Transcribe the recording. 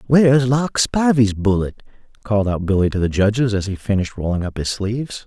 "Where's Lark Spivey's bullet?" called out Billy to the judges as he finished rolling up his sleeves.